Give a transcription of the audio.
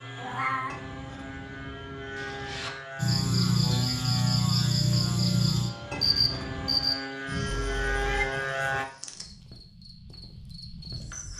(no speech)